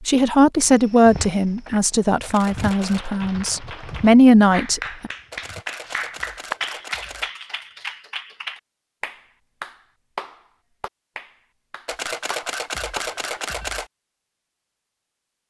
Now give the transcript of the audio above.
She had hardly said a word to him as to that £5,000. Many a night